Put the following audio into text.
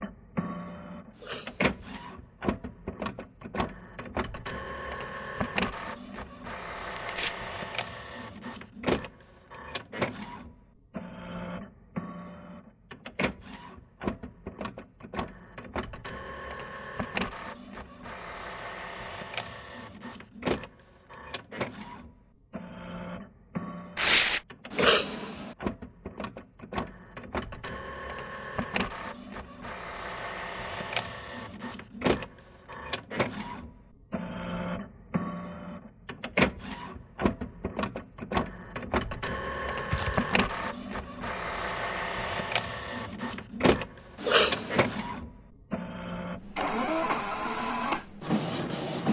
(no speech)